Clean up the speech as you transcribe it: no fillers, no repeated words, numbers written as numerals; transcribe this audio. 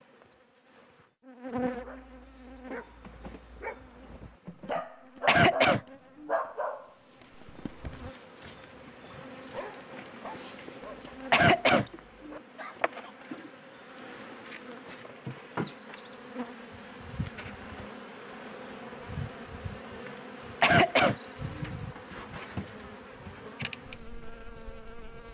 (no speech)